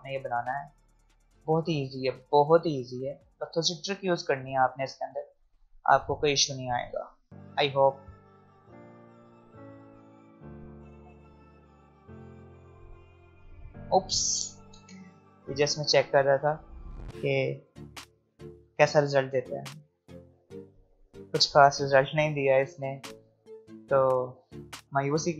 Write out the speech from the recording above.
आपने ये बनाना है। बहुत ही ईजी है, बहुत ही ईजी है। बस थोड़ी सी ट्रिक यूज़ करनी है आपने इसके अंदर, आपको कोई इशू नहीं आएगा। आई होप जस्ट मैं चेक कर रहा था कि कैसा रिजल्ट देता है। कुछ खास रिजल्ट नहीं दिया इसने, तो मायूसी